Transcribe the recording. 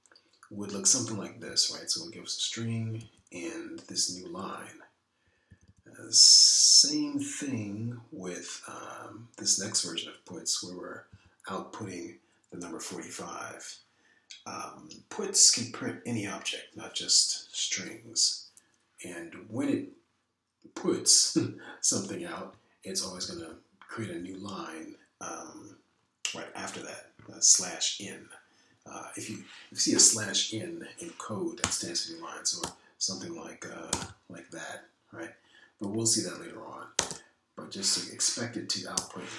would look something like this, right? So we'll give us a string and this new line. Same thing with this next version of puts, where we're outputting the number 45. Puts can print any object, not just strings. And when it puts something out, it's always going to create a new line right after that, /n. If you see a /n in code, that stands for new line, so something like that, right? But we'll see that later on. But just to expect it to output